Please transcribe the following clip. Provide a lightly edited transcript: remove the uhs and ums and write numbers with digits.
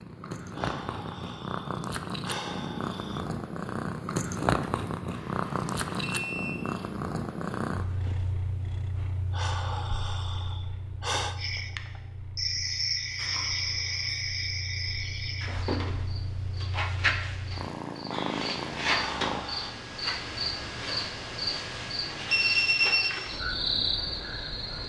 (no speech)